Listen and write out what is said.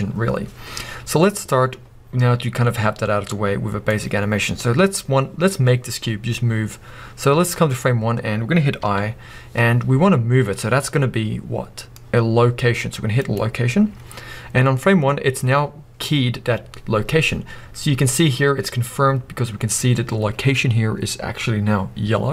really. So let's start now to kind of have that out of the way with a basic animation. So let's make this cube just move. So let's come to frame 1 and we're going to hit I, and we want to move it. So that's going to be what? A location. So we're going to hit location, and on frame 1 it's now keyed that location. So you can see here it's confirmed because we can see that the location here is actually now yellow.